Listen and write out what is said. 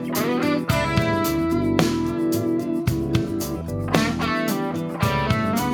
(no speech)